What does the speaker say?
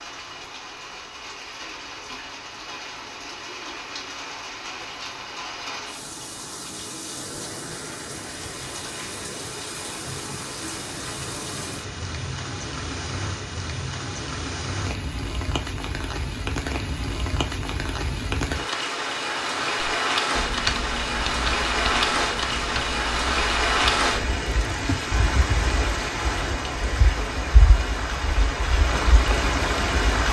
(no speech)